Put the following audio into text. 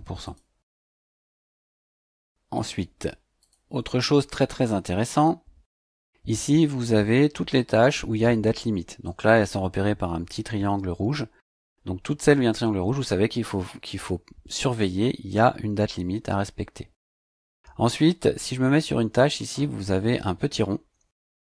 Ensuite, autre chose très intéressant, ici vous avez toutes les tâches où il y a une date limite. Donc là, elles sont repérées par un petit triangle rouge. Donc toutes celles où il y a un triangle rouge, vous savez qu'il faut surveiller, il y a une date limite à respecter. Ensuite, si je me mets sur une tâche, ici vous avez un petit rond.